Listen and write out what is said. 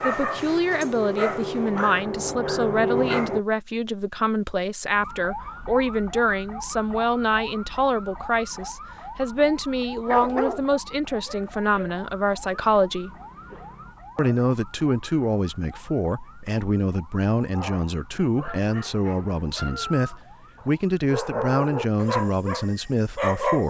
The peculiar ability of the human mind to slip so readily into the refuge of the commonplace after, or even during, some well-nigh intolerable crisis, has been to me long one of the most interesting phenomena of our psychology. We already know that 2 and 2 always make 4, and we know that Brown and Jones are 2, and so are Robinson and Smith. We can deduce that Brown and Jones and Robinson and Smith are 4.